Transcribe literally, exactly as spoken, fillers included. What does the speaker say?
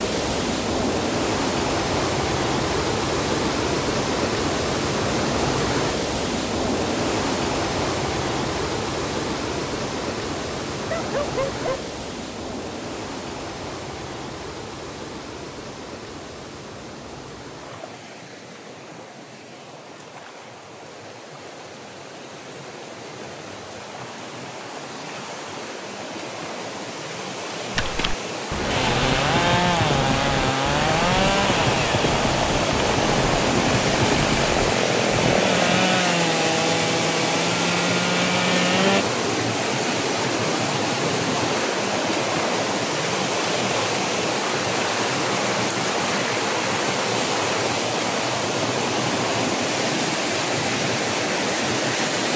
(no speech)